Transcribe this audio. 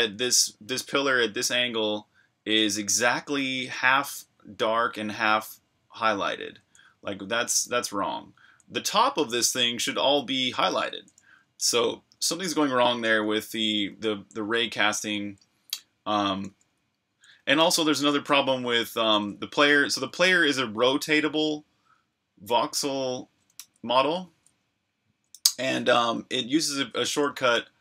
This pillar at this angle is exactly half dark and half highlighted. Like that's wrong. The top of this thing should all be highlighted. So something's going wrong there with the ray casting. And also there's another problem with the player. So the player is a rotatable voxel model, and it uses a shortcut